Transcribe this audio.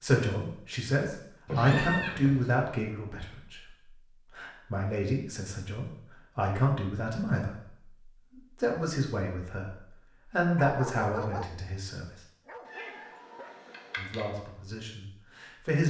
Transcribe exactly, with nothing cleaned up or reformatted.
Sir John, she says, I cannot do without Gabriel Betteredge. My lady, says Sir John, I can't do without him either. That was his way with her, and that was how I went into his service. His last proposition, for his